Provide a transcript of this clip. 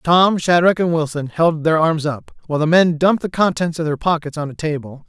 Tom, Shadrach, and Wilson held their arms up, while the men dumped the contents of their pockets on a table.